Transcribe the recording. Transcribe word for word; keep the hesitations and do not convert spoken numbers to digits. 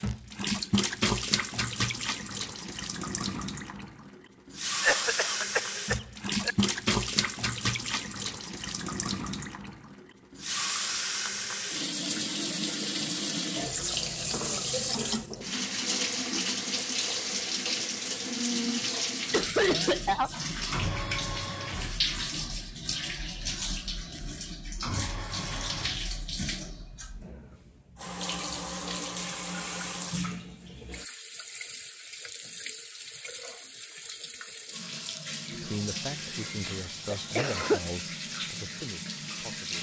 Between the fact-switching to express and themselves, the finish possible.